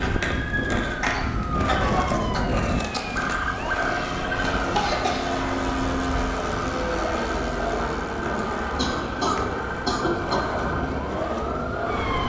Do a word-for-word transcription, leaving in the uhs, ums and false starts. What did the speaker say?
(no speech)